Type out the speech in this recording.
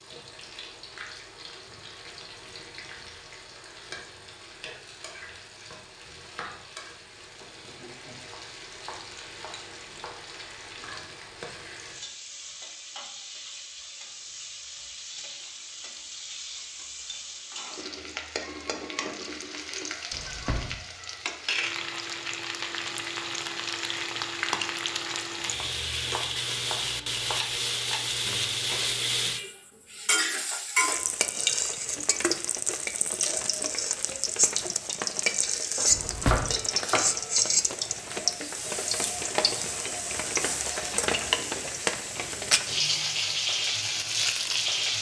(no speech)